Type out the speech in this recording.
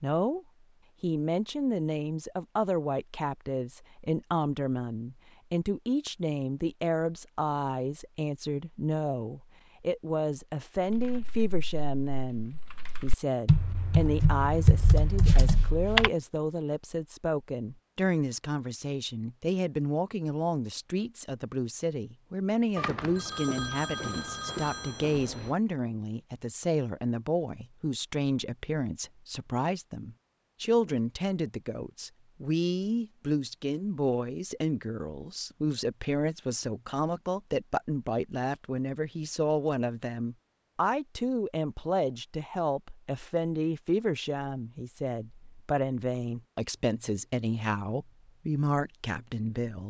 No, he mentioned the names of other white captives in Omdurman, and to each name the Arab's eyes answered no. It was Effendi Feversham, then, he said, and the eyes assented as clearly as though the lips had spoken. During this conversation they had been walking along the streets of the Blue City, where many of the blue-skinned inhabitants stopped to gaze wonderingly at the sailor and the boy, whose strange appearance surprised them. Children tended the goats. Wee blue-skinned boys and girls, whose appearance was so comical that Button-Bright laughed whenever he saw one of them. "I, too, am pledged to help Effendi Feversham," he said, but in vain. "Expenses, anyhow," remarked Captain Bill.